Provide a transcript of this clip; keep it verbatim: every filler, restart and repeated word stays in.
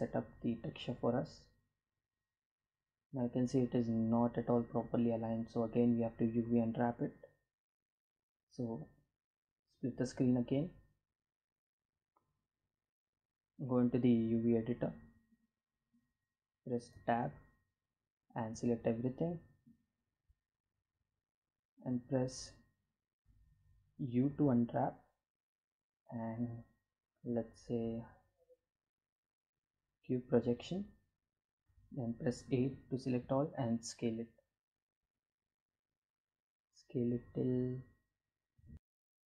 set up the texture for us. Now you can see it is not at all properly aligned, so again we have to U V unwrap it. So split the screen again, go into the U V editor, press tab and select everything and press U to unwrap, and let's say cube projection, then press eight to select all and scale it. Scale it till